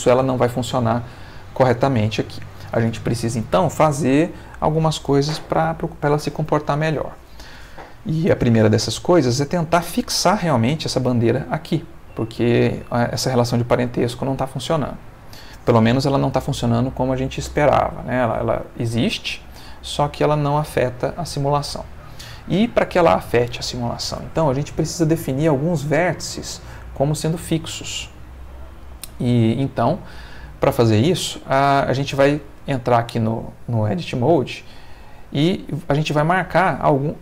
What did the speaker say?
ela não vai funcionar corretamente aqui. A gente precisa então fazer algumas coisas para ela se comportar melhor. E a primeira dessas coisas é tentar fixar realmente essa bandeira aqui, porque essa relação de parentesco não está funcionando. Pelo menos ela não está funcionando como a gente esperava, né? Ela existe, só que ela não afeta a simulação. E para que ela afete a simulação? Então a gente precisa definir alguns vértices como sendo fixos. E então, para fazer isso, a gente vai entrar aqui no Edit Mode e a gente vai marcar